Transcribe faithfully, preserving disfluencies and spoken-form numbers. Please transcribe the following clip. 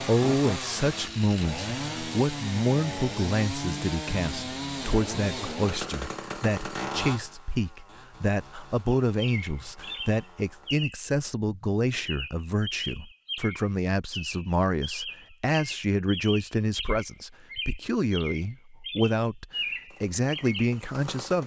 Oh, at such moments, what mournful glances did he cast towards that cloister, that chaste peak, that abode of angels, that inaccessible glacier of virtue, differed from the absence of Marius, as she had rejoiced in his presence, peculiarly without exactly being conscious of